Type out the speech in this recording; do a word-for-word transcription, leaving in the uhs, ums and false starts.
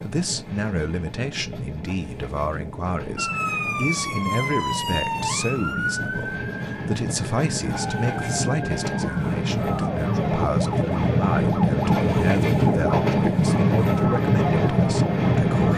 This narrow limitation, indeed, of our inquiries is in every respect so reasonable that it suffices to make the slightest examination into the mental powers of the human mind and to compare them with their objects in order to recommend it to us.